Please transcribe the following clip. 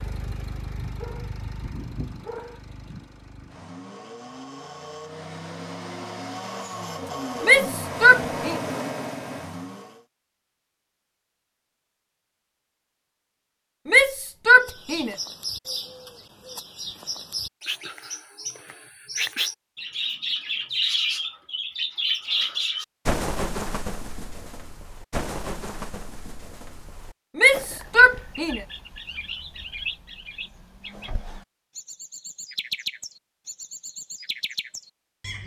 (no speech)